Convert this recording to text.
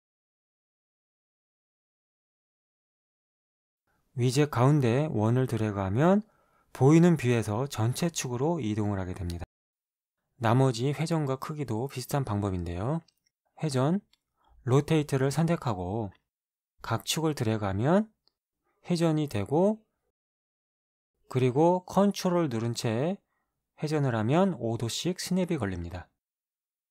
위젯 가운데 원을 드래그하면 보이는 뷰에서 전체 축으로 이동을 하게 됩니다. 나머지 회전과 크기도 비슷한 방법인데요. 회전, 로테이트를 선택하고 각 축을 드래그하면 회전이 되고, 그리고 컨트롤 누른 채 회전을 하면 5도씩 스냅이 걸립니다.